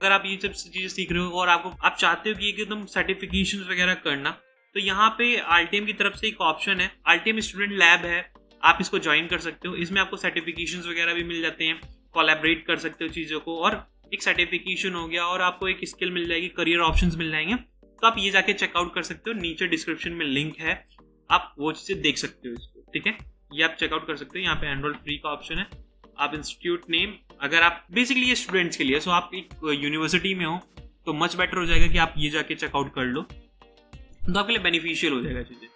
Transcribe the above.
अगर आप ये सब चीज़ें सीख रहे हो और आप चाहते हो कि एकदम सर्टिफिकेशंस वगैरह करना, तो यहाँ पे RTM की तरफ से एक ऑप्शन है, RTM स्टूडेंट लैब है, आप इसको ज्वाइन कर सकते हो। इसमें आपको सर्टिफिकेशंस वगैरह भी मिल जाते हैं, कोलैबोरेट कर सकते हो चीज़ों को, और एक सर्टिफिकेशन हो गया और आपको एक स्किल मिल जाएगी, करियर ऑप्शंस मिल जाएंगे। तो आप ये जाके चेकआउट कर सकते हो, नीचे डिस्क्रिप्शन में लिंक है, आप वो चीज़ें देख सकते हो इसको, ठीक है। ये आप चेकआउट कर सकते हो। यहाँ पे एनरोल फ्री का ऑप्शन है, आप इंस्टीट्यूट नेम, अगर आप बेसिकली ये स्टूडेंट्स के लिए, सो आप एक यूनिवर्सिटी में हो तो मच बेटर हो जाएगा कि आप ये जाके चेकआउट कर लो, तो आपके लिए बेनिफिशियल हो जाएगा चीज़ें।